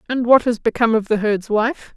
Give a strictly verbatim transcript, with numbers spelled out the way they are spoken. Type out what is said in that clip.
And what has become of the herd's wife?